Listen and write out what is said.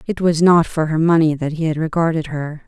It was not for her money that he had regarded her.